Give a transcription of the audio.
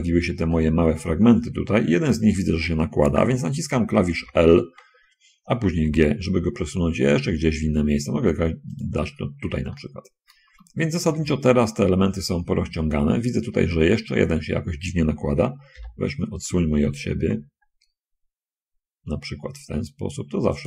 pojawiły się te moje małe fragmenty tutaj. Jeden z nich widzę, że się nakłada, więc naciskam klawisz L, a później G, żeby go przesunąć jeszcze gdzieś w inne miejsce. Mogę dać to tutaj na przykład. Więc zasadniczo teraz te elementy są porozciągane. Widzę tutaj, że jeszcze jeden się jakoś dziwnie nakłada. Weźmy, odsuńmy je od siebie. Na przykład w ten sposób. To zawsze